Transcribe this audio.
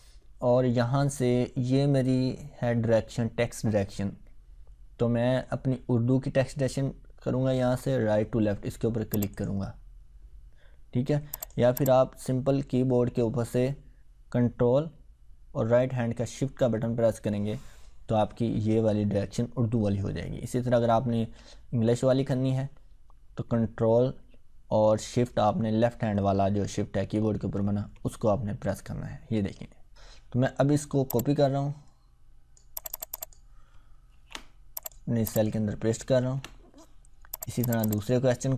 और यहाँ से ये मेरी है डायरेक्शन, टेक्स्ट डायरेक्शन। तो मैं अपनी उर्दू की टेक्स्ट डायरेक्शन करूँगा, यहाँ से राइट टू लेफ़्ट इसके ऊपर क्लिक करूँगा, ठीक है। या फिर आप सिंपल कीबोर्ड के ऊपर से कंट्रोल और राइट हैंड का शिफ्ट का बटन प्रेस करेंगे तो आपकी ये वाली डायरेक्शन उर्दू वाली हो जाएगी। इसी तरह अगर आपने इंग्लिश वाली करनी है तो कंट्रोल और शिफ्ट आपने लेफ़्ट हैंड वाला जो शिफ्ट है कीबोर्ड के ऊपर बना उसको आपने प्रेस करना है। ये देखिए, तो मैं अब इसको कॉपी कर रहा हूँ, अपने सेल के अंदर पेस्ट कर रहा हूँ। इसी तरह दूसरे क्वेश्चन